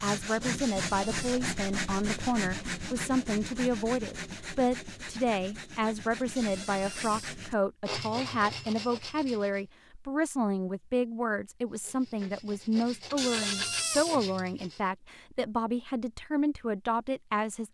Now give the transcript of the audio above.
as represented by the policeman on the corner, was something to be avoided. But today, as represented by a frock coat, a tall hat, and a vocabulary bristling with big words, it was something that was most alluring, so alluring, in fact, that Bobby had determined to adopt it as his